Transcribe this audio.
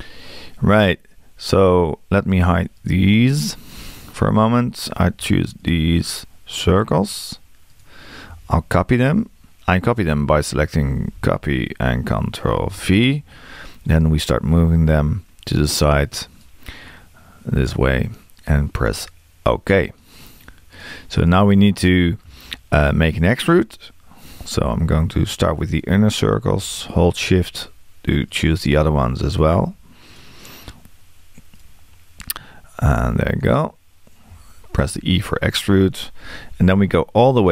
Right, so let me hide these for a moment. I choose these circles. I'll copy them. I copy them by selecting copy and Ctrl-V. Then we start moving them to the side this way and press OK. So now we need to make an extrude. So I'm going to start with the inner circles, hold Shift to choose the other ones as well. And there you go. Press the E for extrude. And then we go all the way